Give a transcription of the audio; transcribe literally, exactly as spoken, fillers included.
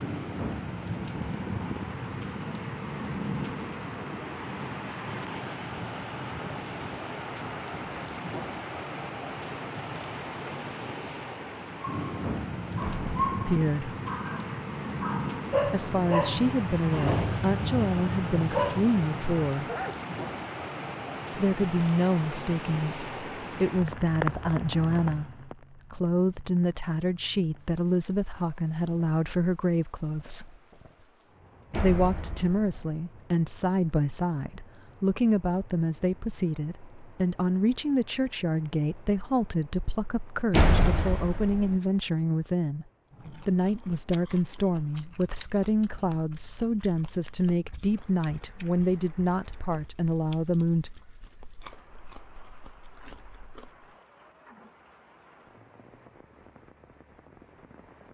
Appeared. As far as she had been aware, Aunt Joella had been extremely poor. There could be no mistaking it. It was that of Aunt Joanna, clothed in the tattered sheet that Elizabeth Hockin had allowed for her grave clothes. They walked timorously and side by side, looking about them as they proceeded, and on reaching the churchyard gate they halted to pluck up courage before opening and venturing within. The night was dark and stormy, with scudding clouds so dense as to make deep night when they did not part and allow the moon to...